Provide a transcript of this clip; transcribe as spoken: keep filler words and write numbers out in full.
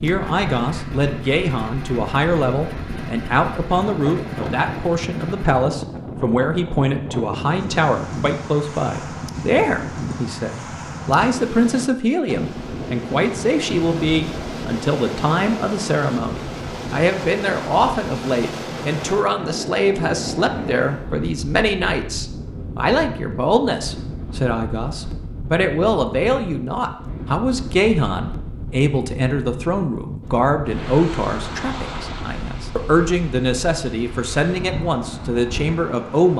Here Aigos led Gahan to a higher level and out upon the roof of that portion of the palace, from where he pointed to a high tower quite close by. "There," he said, "lies the Princess of Helium, and quite safe she will be until the time of the ceremony. I have been there often of late, and Turan the slave has slept there for these many nights." "I like your boldness," said Aigos, "but it will avail you not." How was Gahan able to enter the throne room garbed in Otar's trappings? I asked, urging the necessity for sending at once to the chamber of Omar